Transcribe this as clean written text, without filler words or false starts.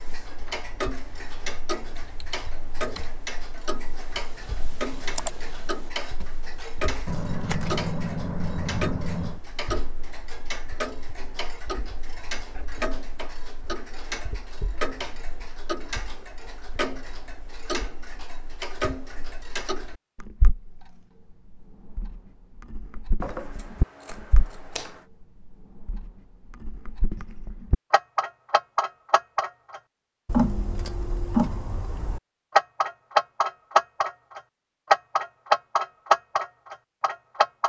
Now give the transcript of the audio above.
(no speech)